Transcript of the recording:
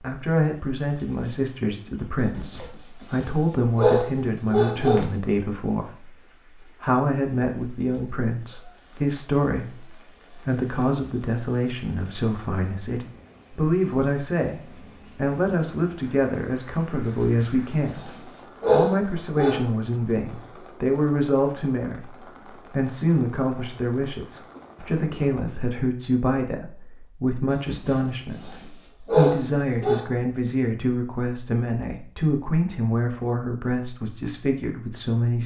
After I had presented my sisters to the prince, I told them what had hindered my return the day before, how I had met with the young prince, his story, and the cause of the desolation of so fine a city. Believe what I say, and let us live together as comfortably as we can. All my persuasion was in vain. They were resolved to marry, and soon accomplished their wishes. After the Caliph had heard Zubaydah with much astonishment, he desired his Grand Vizier to request Amene to acquaint him wherefore her breast was disfigured with so many